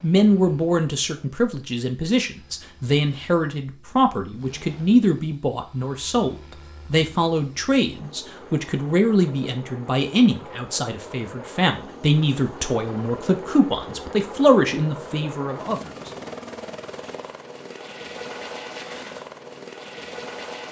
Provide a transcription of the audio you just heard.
Men were born to certain privileges and positions. They inherited property which could neither be bought nor sold. They followed trades which could rarely be entered by any outside a favored family. They neither toil nor clip coupons, but they flourish in the favor of others.